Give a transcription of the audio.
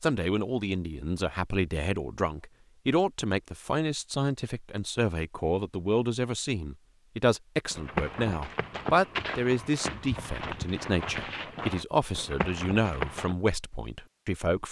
Someday, when all the Indians are happily dead or drunk, it ought to make the finest scientific and survey corps that the world has ever seen. It does excellent work now, but there is this defect in its nature. It is officered, as you know, from West Point. Folk